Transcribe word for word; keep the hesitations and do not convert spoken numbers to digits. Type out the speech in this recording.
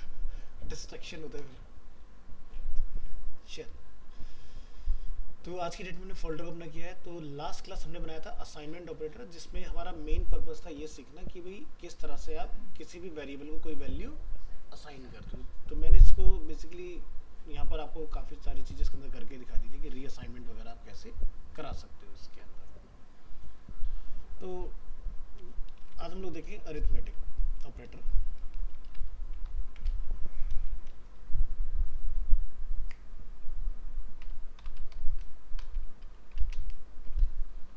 Distraction होता है फिर। तो आज की डेट में फोल्डर को अपना किया है। तो लास्ट क्लास हमने बनाया था असाइनमेंट ऑपरेटर, जिसमें हमारा मेन पर्पस था ये सीखना कि भाई किस तरह से आप किसी भी वेरिएबल को कोई वैल्यू असाइन करते हो। तो मैंने इसको बेसिकली यहाँ पर आपको काफ़ी सारी चीज़ें इसके अंदर करके दिखा दी थी कि रीअसाइनमेंट वगैरह आप कैसे करा सकते हो इसके अंदर। तो आज हम लोग देखें अरिथमेटिक ऑपरेटर।